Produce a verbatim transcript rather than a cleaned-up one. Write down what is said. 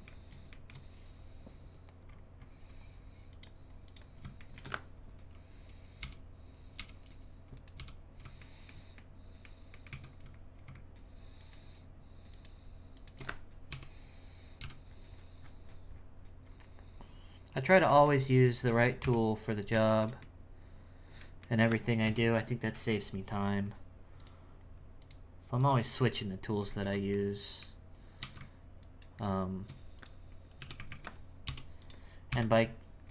I try to always use the right tool for the job and everything I do. I think that saves me time. So I'm always switching the tools that I use. Um, and by